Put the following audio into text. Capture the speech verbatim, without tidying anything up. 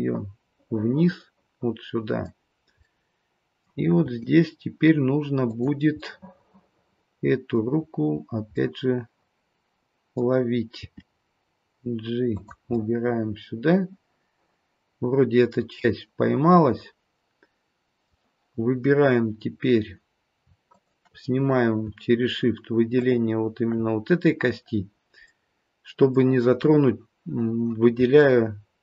ее вниз, вот сюда. И вот здесь теперь нужно будет эту руку опять же ловить. G убираем сюда. Вроде эта часть поймалась. Выбираем теперь, снимаем через Shift выделение вот именно вот этой кости, чтобы не затронуть, выделяя